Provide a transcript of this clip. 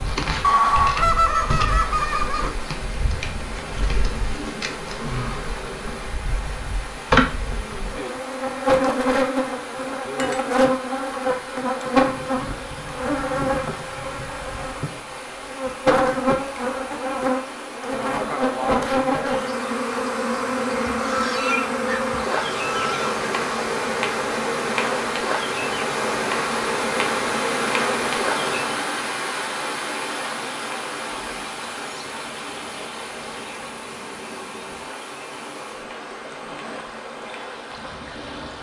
(no speech)